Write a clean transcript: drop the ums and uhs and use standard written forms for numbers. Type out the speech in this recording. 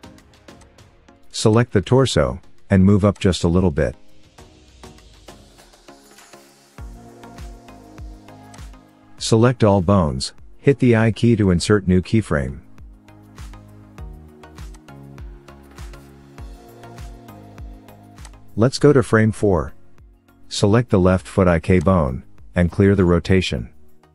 Select the torso, and move up just a little bit. Select all bones, hit the I key to insert new keyframe. Let's go to frame 4. Select the left foot IK bone, and clear the rotation.